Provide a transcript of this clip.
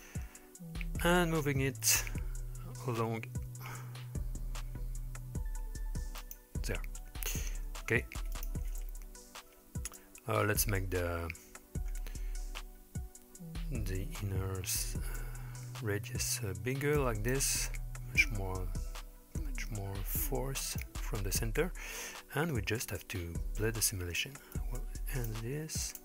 and moving it along there. Okay, let's make the inner radius bigger, like this, much more force from the center, and we just have to play the simulation. We'll end this,